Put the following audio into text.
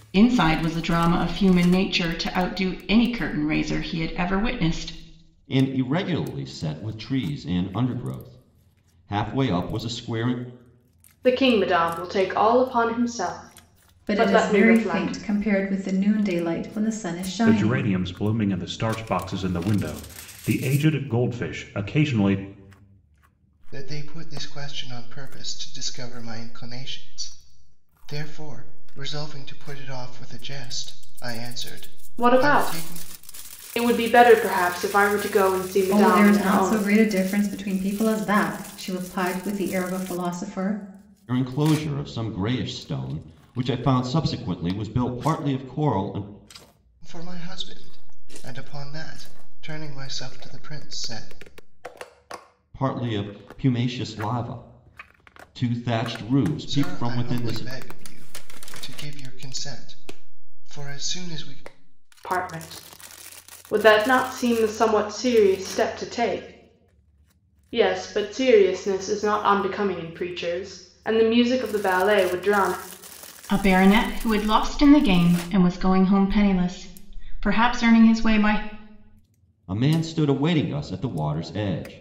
Inside was the drama of human nature to outdo any curtain raiser he had ever witnessed. And irregularly set with trees and undergrowth. Halfway up was a square... The king, madame, will take all upon himself. But it is very faint compared with the noonday light when the sun is shining. The geraniums blooming in the starch boxes in the window. The aged goldfish occasionally... That they put this question on purpose to discover my inclinations. Therefore, resolving to put it off with a jest, I answered... What about? It would be better, perhaps, if I were to go and see Madame. Oh, there is not so great a difference between people as that, she replied with the air of a philosopher. An enclosure of some grayish stone, which I found subsequently was built partly of coral and... For my husband, and upon that, turning myself to the prince, said... Partly of pumiceous lava. 2 thatched roofs peep from within this... I beg of you to give your consent, for as soon as we... Apartment. Would that not seem a somewhat serious step to take? Yes, but seriousness is not unbecoming in preachers, and the music of the ballet would drown. A baronet who had lost in the game and was going home penniless, perhaps earning his way by... A man stood awaiting us at the water's edge.